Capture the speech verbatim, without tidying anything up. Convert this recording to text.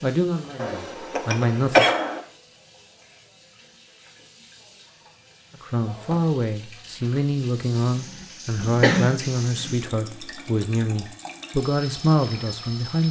Aduh, ngapain main notes. From far away, see Minnie looking on, and Roy glancing on her sweetheart, who is near me. Bugatti smiled at us from behind